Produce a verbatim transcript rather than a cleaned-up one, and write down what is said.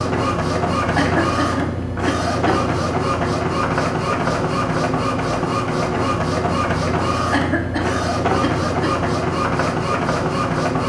(no speech)